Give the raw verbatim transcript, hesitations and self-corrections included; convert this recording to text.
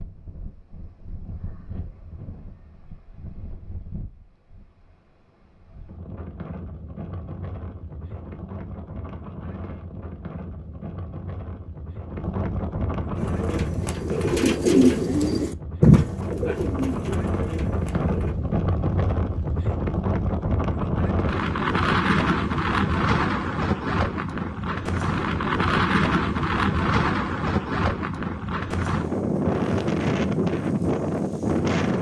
(no speech)